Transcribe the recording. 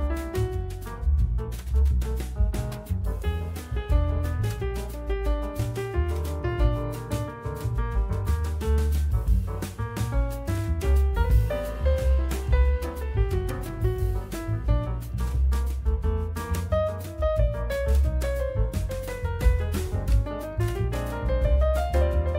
(no speech)